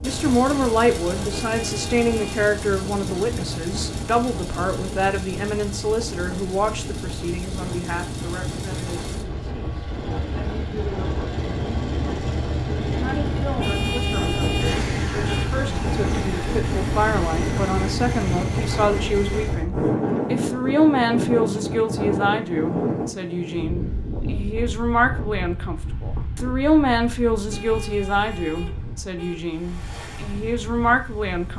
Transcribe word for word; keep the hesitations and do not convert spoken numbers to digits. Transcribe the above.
Mister Mortimer Lightwood, besides sustaining the character of one of the witnesses, doubled the part with that of the eminent solicitor who watched the proceedings on behalf of the representatives. At first he took to be the fitful firelight, but on a second look he saw that she was weeping. "If the real man feels as guilty as I do," said Eugene, "he is remarkably uncomfortable." "The real man feels as guilty as I do," said Eugene. "He is remarkably uncomfortable."